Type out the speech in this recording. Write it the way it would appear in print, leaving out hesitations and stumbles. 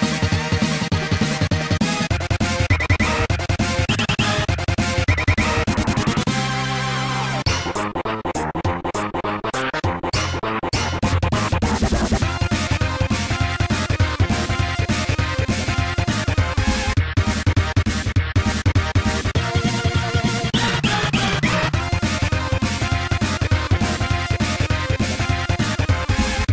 (no speech)